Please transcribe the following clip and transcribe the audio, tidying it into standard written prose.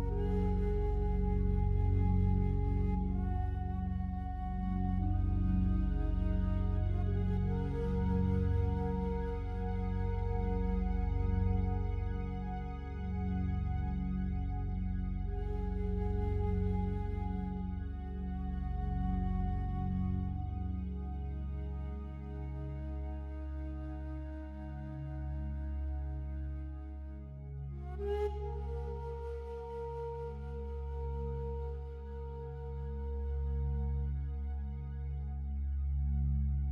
(no speech)